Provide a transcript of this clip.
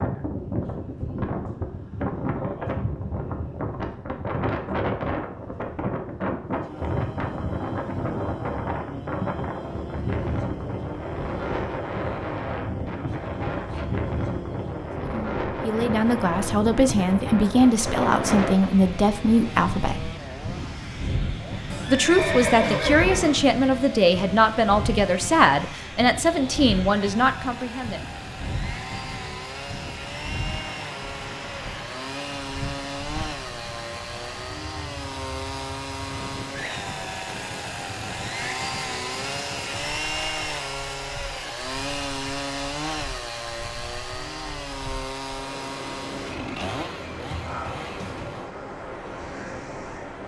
He laid down the glass, held up his hand, and began to spell out something in the deaf-mute alphabet. The truth was that the curious enchantment of the day had not been altogether sad, and at 17 one does not comprehend it.